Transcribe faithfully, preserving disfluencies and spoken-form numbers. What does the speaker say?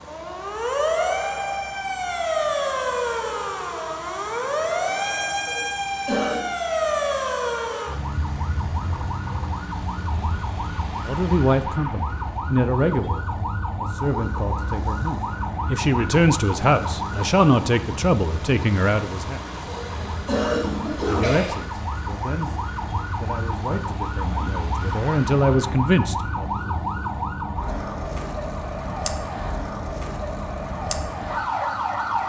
Elderly wife company, and at a regular, a servant called to take her home. If she returns to his house, I shall not take the trouble of taking her out of his house. But your Excellency will then say that I was right to defer my marriage with her until I was convinced that...